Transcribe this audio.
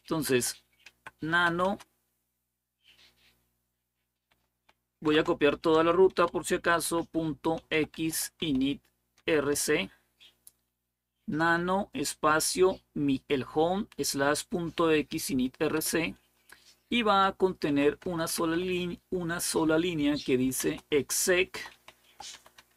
Entonces, nano. Voy a copiar toda la ruta por si acaso. .x init rc. Nano espacio el home /.x init rc. Y va a contener una sola línea que dice exec